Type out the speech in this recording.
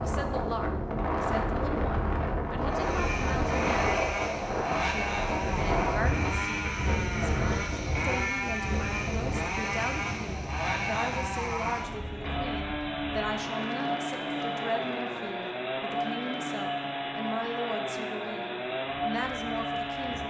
He said the lark. He said the little one. But he did not pronounce her name. And guarding the secret in his mind, day he went to my most redoubted king, that I will say largely for the queen, that I shall not accept for dread nor fear, but the king himself, and my lord Sir Gawain, and that is more for the king's